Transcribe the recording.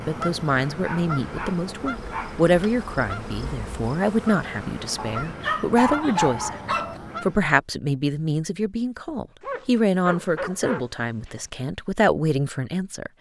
at those mines where it may meet with the most work. Whatever your crime be, therefore, I would not have you despair, but rather rejoice at it, for perhaps it may be the means of your being called. He ran on for a considerable time with this cant, without waiting for an answer,